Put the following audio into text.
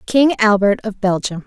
King Albert of Belgium.